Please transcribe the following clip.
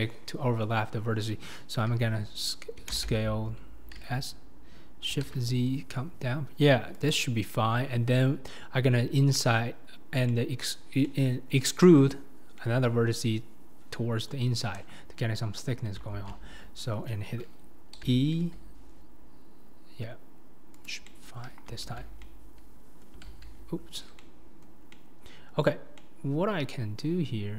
to overlap the vertices. So I'm gonna scale S, Shift Z, come down. Yeah, this should be fine. And then I'm gonna inside and extrude another vertex towards the inside to get some thickness going on. So and hit E. Yeah, should be fine this time. Oops. Okay, what I can do here